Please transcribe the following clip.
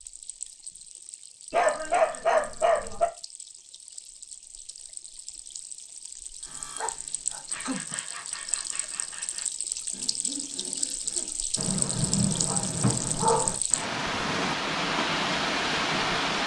(no speech)